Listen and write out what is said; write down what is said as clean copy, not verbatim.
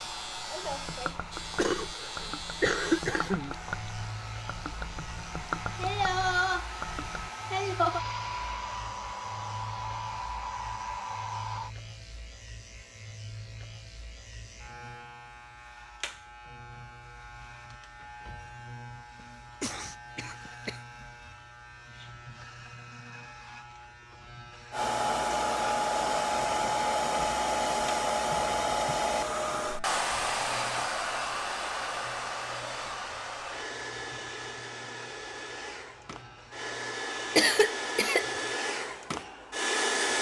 (no speech)